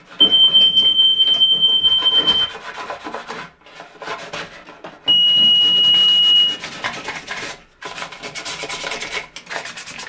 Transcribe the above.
(no speech)